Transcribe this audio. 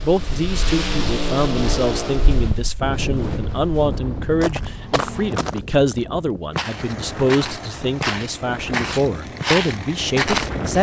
Both these two people found themselves thinking in this fashion with an unwonted courage and freedom, because the other one had been disposed to think in this fashion before. "Good and reshaped it?" said